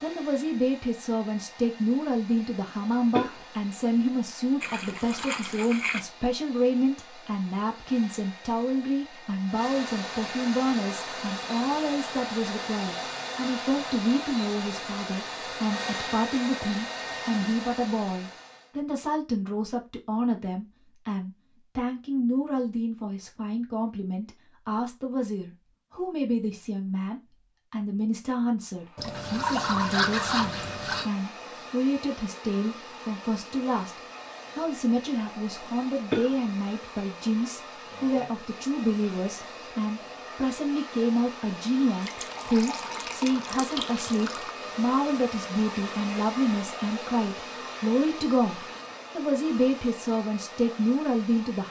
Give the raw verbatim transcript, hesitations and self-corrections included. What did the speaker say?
Then the wazir bade his servants take Nur al-Din to the Hammam and send him a suit of the best of his own, a special raiment, and napkins and towelry, and bowls and perfume burners, and all else that was required. And he fell to weeping over his father, and at parting with him, and he but a boy. Then the Sultan rose up to honour them, and, thanking Nur al-Din for his fine compliment, asked the wazir, "Who may be this young man?" And the minister answered, "He is my brother's son," and related his tale from first to last, how the cemetery was haunted day and night by jinns who were of the true believers, and presently came out a Jinniyah who, seeing Hasan asleep, marvelled at his beauty and loveliness and cried, "Glory to God!" The wazir bade his servants take Nur al-Din to the